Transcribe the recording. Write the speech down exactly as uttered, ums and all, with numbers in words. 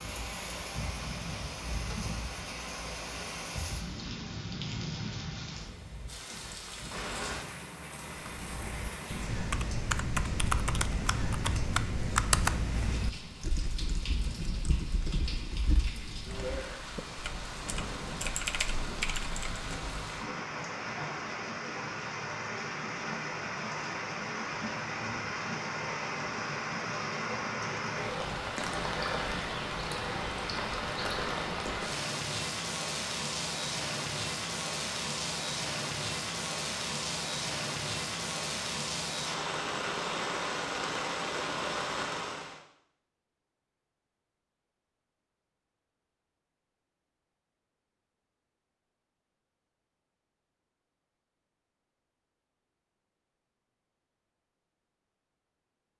(no speech)